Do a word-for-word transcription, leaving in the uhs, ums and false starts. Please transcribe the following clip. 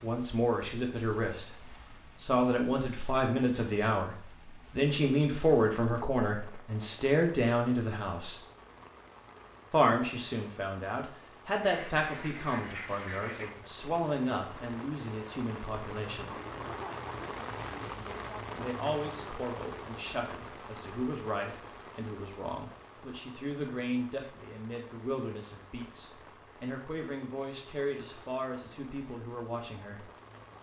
Once more she lifted her wrist, saw that it wanted five minutes of the hour. Then she leaned forward from her corner and stared down into the house. Farm, she soon found out, had that faculty common to farmyards of swallowing up and losing its human population. They always quarreled and shouted as to who was right and who was wrong, but she threw the grain deftly amid the wilderness of beaks, and her quavering voice carried as far as the two people who were watching her.